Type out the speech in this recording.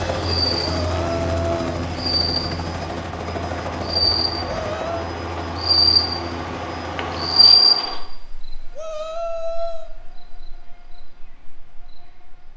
(no speech)